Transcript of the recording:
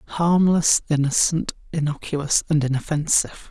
harmless, innocent, innocuous and inoffensive.